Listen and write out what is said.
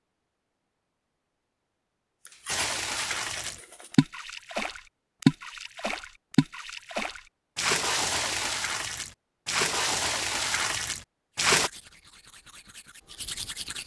(no speech)